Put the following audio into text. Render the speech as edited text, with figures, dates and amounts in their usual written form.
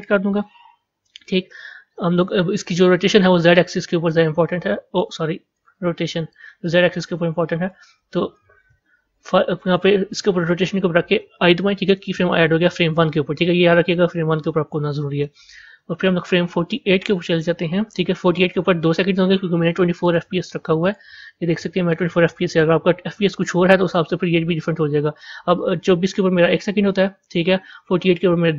कर दूंगा। ठीक, हम लोग इसकी जो रोटेशन है वो z एक्सिस के ऊपर ज़्यादा इंपॉर्टेंट है, रोटेशन z एक्सिस के ऊपर इंपॉर्टेंट है, तो यहाँ पे इसके ऊपर रोटेशन के ऊपर रख के आई दबाएं। ठीक है, की फ्रेम ऐड हो गया फ्रेम 1 के ऊपर। ठीक है, ये याद रखिएगा फ्रेम 1 के ऊपर आपको होना जरूरी है। और फिर हम लोग फ्रेम 48 के ऊपर चले जाते हैं। ठीक है, 48 के ऊपर 2 सेकंड होंगे क्योंकि मैंने 24 FPS रखा हुआ है, ये देख सकते हैं मैं 24 FPS है। अगर आपका FPS कुछ और है तो उस हिसाब से फिर ये भी डिफरेंट हो जाएगा। अब 24 के ऊपर मेरा 1 सेकंड होता है। ठीक है, 48 के ऊपर मेरा